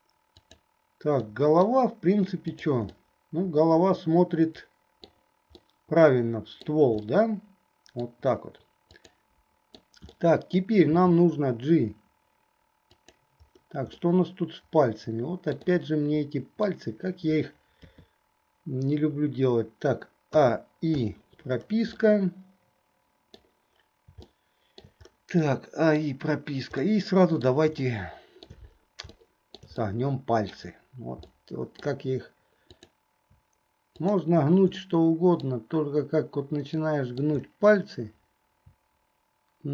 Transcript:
Так, голова, в принципе, что? Ну, голова смотрит правильно в ствол, да? Вот так вот. Так, теперь нам нужно G. Так, что у нас тут с пальцами? Вот опять же мне эти пальцы, как я их не люблю делать. Так, А, И, прописка. Так, А, И, прописка. И сразу давайте согнем пальцы. Вот как я их... Можно гнуть что угодно, только как вот начинаешь гнуть пальцы,